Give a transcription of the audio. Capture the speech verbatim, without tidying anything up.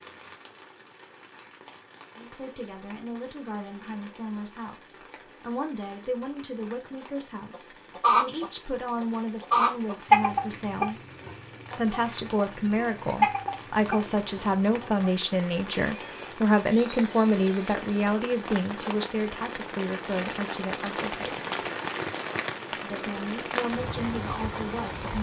They lived together in a little garden behind the farmer's house, and one day they went into the wigmaker's house, and each put on one of the fine wigs he had for sale. Fantastic or chimerical, I call such as have no foundation in nature, nor have any conformity with that reality of being to which they are tactically referred as to their archetypes. The family, how much and who the author was to